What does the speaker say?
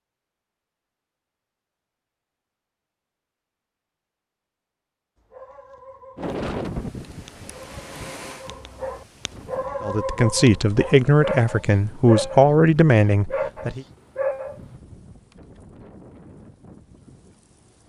At the conceit of the ignorant African who was already demanding that he